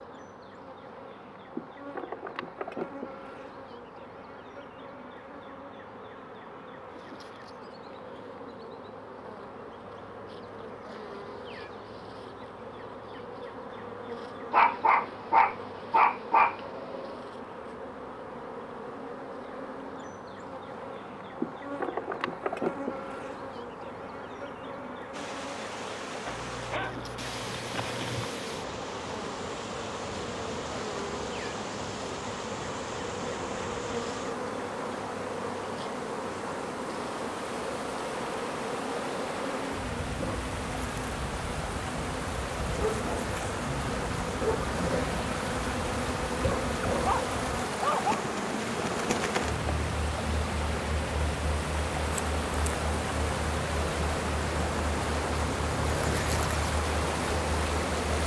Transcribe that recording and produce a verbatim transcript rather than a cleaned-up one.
(no speech)